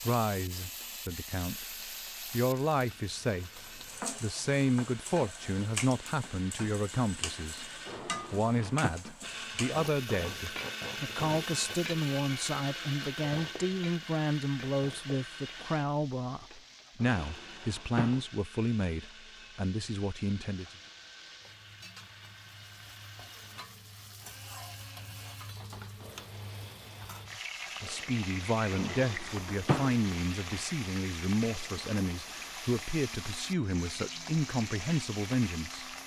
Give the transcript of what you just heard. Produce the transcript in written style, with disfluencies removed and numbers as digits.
"Rise," said the Count. "Your life is safe. The same good fortune has not happened to your accomplices. One is mad, the other dead." Mikolka stood on one side and began dealing random blows with the crowbar. Now his plans were fully made, and this is what he intended to do. A speedy, violent death would be a fine means of deceiving these remorseless enemies who appeared to pursue him with such incomprehensible vengeance.